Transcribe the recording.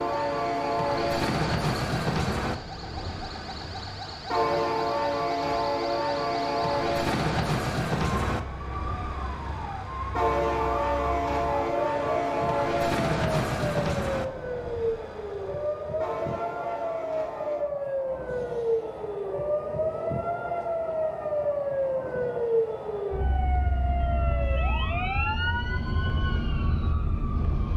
(no speech)